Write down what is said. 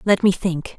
Let me think.